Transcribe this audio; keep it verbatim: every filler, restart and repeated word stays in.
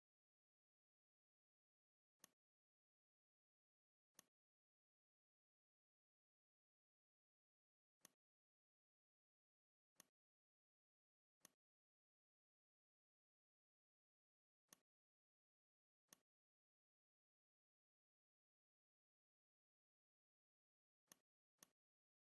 (no speech)